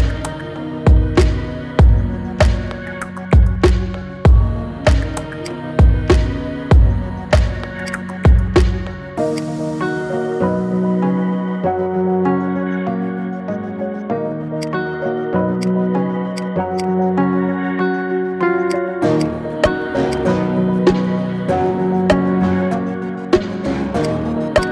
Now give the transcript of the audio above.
(no speech)